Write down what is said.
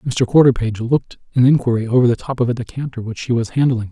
Mr. Quarterpage looked in inquiry over the top of a decanter which she was handling.